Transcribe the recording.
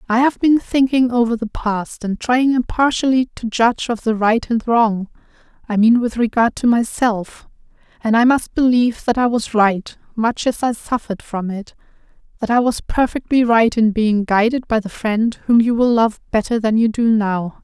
I have been thinking over the past and trying impartially to judge of the right and wrong, I mean with regard to myself, and I must believe that I was right, much as I suffered from it, that I was perfectly right in being guided by the friend whom you will love better than you do now.